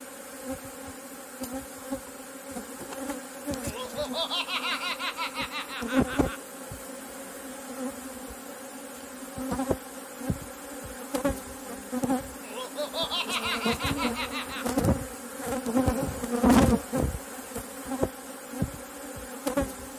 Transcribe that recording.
(no speech)